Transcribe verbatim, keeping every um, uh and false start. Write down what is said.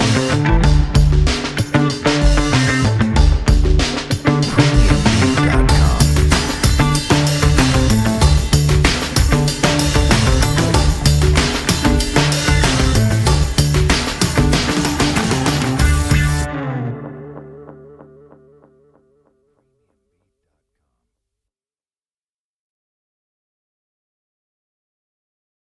(no speech)